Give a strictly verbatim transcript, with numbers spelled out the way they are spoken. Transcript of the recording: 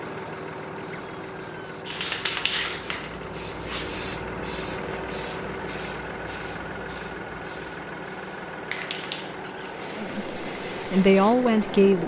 And they all went gaily